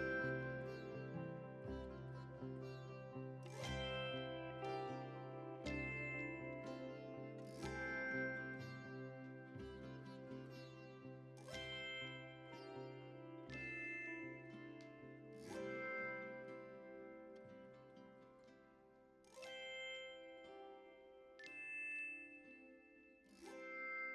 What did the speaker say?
(no speech)